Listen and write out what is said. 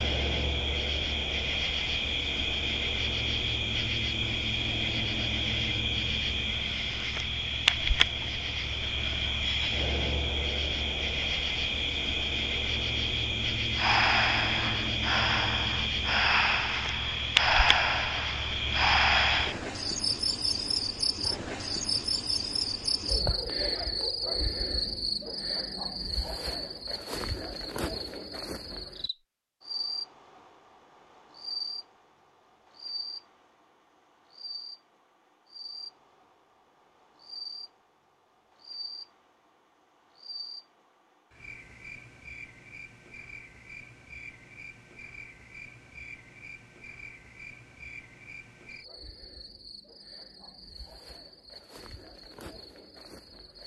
(no speech)